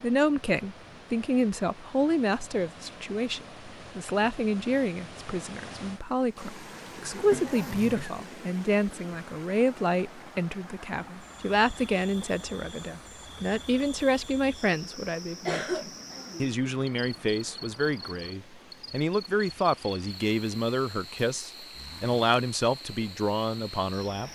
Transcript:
The Gnome King, thinking himself wholly master of the situation, was laughing and jeering at his prisoners when Polychrome, exquisitely beautiful and dancing like a ray of light, entered the cavern. She laughed again and said to Ruggedo, "Not even to rescue my friends would I leave you." His usually merry face was very grave, and he looked very thoughtful as he gave his mother her kiss and allowed himself to be drawn upon her lap.